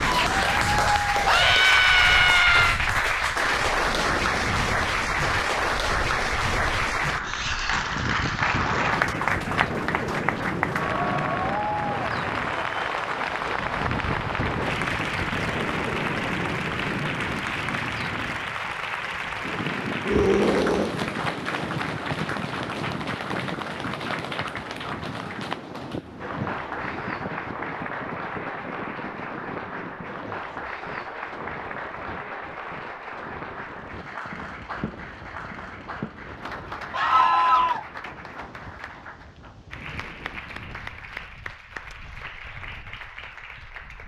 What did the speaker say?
(no speech)